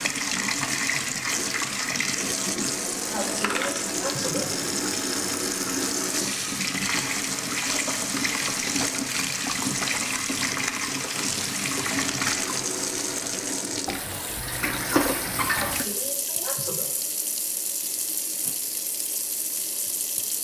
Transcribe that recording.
(no speech)